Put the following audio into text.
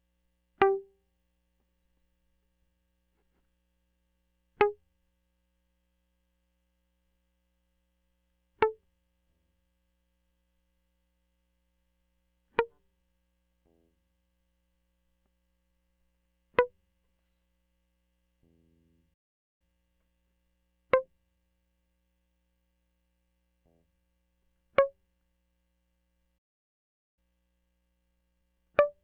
(no speech)